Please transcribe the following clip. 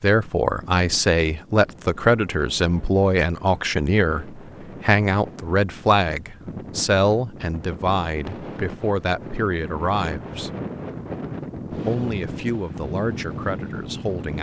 Therefore, I say, let the creditors employ an auctioneer, hang out the red flag, sell and divide before that period arrives. Only a few of the larger creditors holding